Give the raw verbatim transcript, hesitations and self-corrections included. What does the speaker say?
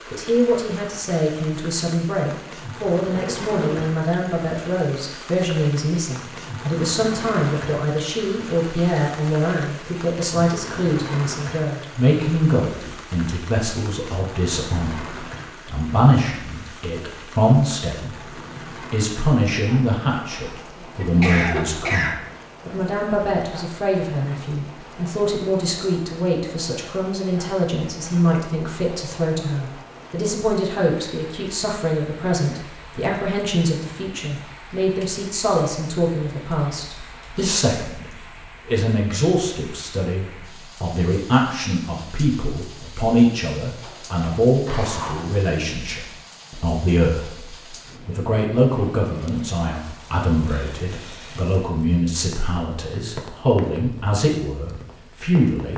But hear what he had to say came to a sudden break, for the next morning when Madame Babette rose, Virginie was missing, and it was some time before either she, or Pierre, or Morin could get the slightest clue to the missing girl. Making God into vessels of dishonour, and banishing it from Stein, is punishing the hatchet for the murderer's crime. But Madame Babette was afraid of her nephew, and thought it more discreet to wait for such crumbs of intelligence as he might think fit to throw to her. The disappointed hopes, the acute suffering of the present, the apprehensions of the future, made them seek solace in talking of the past. This second is an exhaustive study of the reaction of people upon each other and of all possible relationship of the earth. With the great local governments I have adumbrated, the local municipalities holding, as it were, feudally